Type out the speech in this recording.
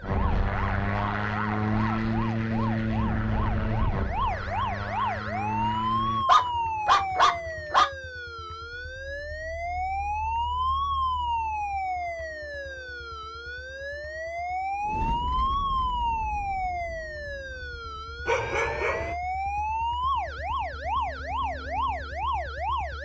(no speech)